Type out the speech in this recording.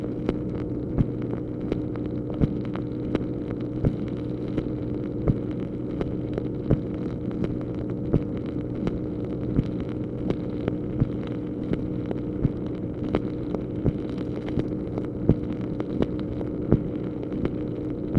(no speech)